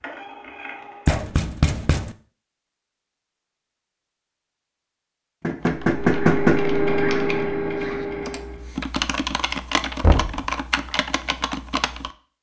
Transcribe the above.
(no speech)